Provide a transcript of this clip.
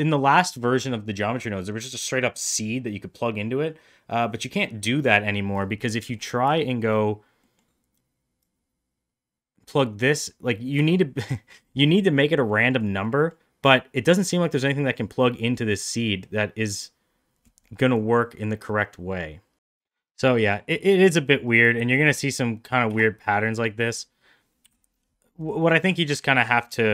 in the last version of the geometry nodes, there was just a straight up seed that you could plug into it. But you can't do that anymore, because if you try and go plug this, like you need to make it a random number, but it doesn't seem like there's anything that can plug into this seed that is going to work in the correct way. So yeah, it is a bit weird, and you're going to see some kind of weird patterns like this. What I think you just kind of have to